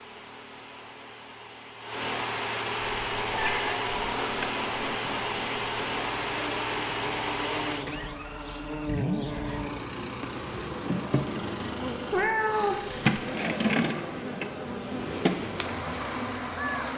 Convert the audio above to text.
Meow.